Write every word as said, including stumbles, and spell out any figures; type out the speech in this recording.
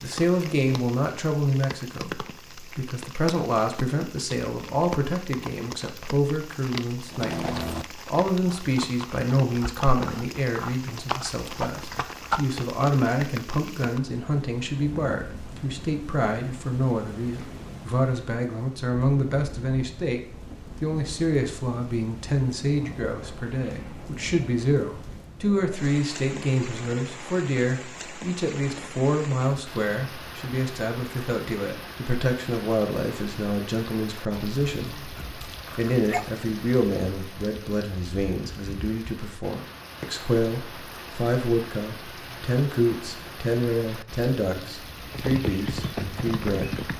The sale of game will not trouble New Mexico, because the present laws prevent the sale of all protected game except plover, curlew, and snipe, all of them species by no means common in the arid regions of the Southwest. Use of automatic and pump guns in hunting should be barred, through state pride if for no other reason. Nevada's bag limits are among the best of any state, the only serious flaw being ten sage grouse per day, which should be zero. Two or three state game preserves for deer, each at least four miles square, should be established without delay. The protection of wildlife is now a gentleman's proposition, and in it every real man with red blood in his veins has a duty to perform. Six quail, five woodcock, ten coots, ten rail, ten ducks, three geese, and three brant.